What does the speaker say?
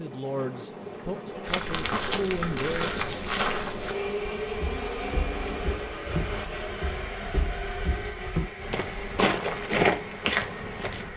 Lords poked Tucker quickly in there.